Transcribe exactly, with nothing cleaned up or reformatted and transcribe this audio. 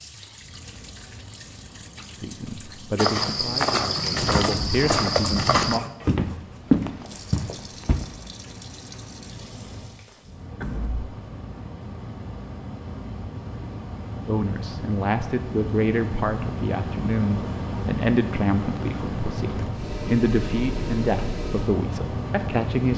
But it is surprising dat Robert eerst met diesem Geschmack owners and lasted the greater part of the afternoon, then ended triumphantly for Pussy in the defeat and death of the weasel. Catching his